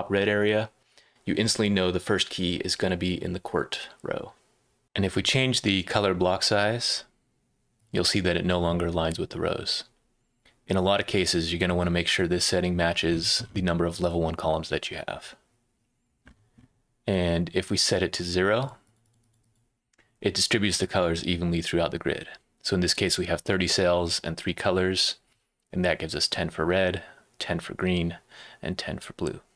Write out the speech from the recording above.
red area, you instantly know the first key is going to be in the QWERT row. And if we change the color block size, you'll see that it no longer aligns with the rows. In a lot of cases, you're going to want to make sure this setting matches the number of level 1 columns that you have. And if we set it to 0, it distributes the colors evenly throughout the grid. So in this case, we have 30 cells and 3 colors, and that gives us 10 for red, 10 for green, and 10 for blue.